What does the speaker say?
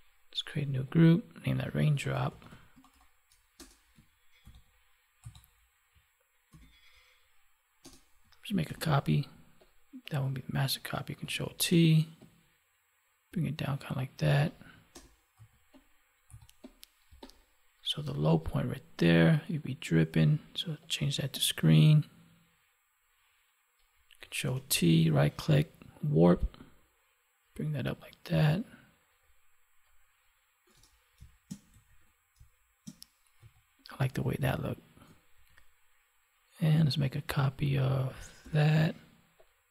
Let's create a new group, name that raindrop. Just make a copy. That won't be the master copy. Control T. Bring it down kind of like that. So the low point right there, you'd be dripping. So change that to screen. Control T, right click, warp. Bring that up like that. I like the way that looked. And let's make a copy of that.